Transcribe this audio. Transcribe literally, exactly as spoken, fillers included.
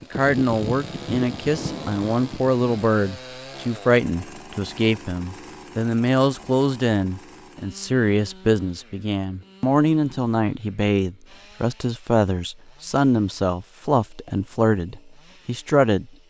The cardinal worked in a kiss on one poor little bird, too frightened to escape him. Then the mails closed in, and serious business began. From morning until night he bathed, dressed his feathers, sunned himself, fluffed and flirted. He strutted,